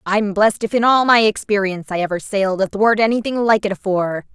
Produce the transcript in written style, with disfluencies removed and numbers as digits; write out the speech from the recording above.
I'm blessed if in all my experience I ever sailed athwart anything like it afore.